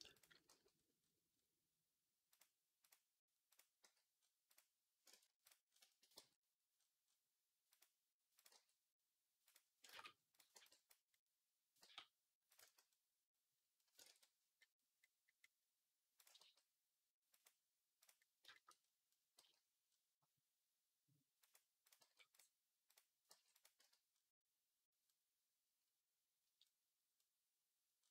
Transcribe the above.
(no speech)